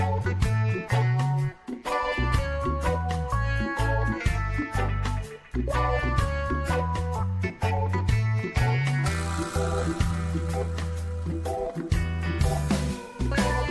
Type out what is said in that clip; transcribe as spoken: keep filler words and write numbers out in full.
(no speech)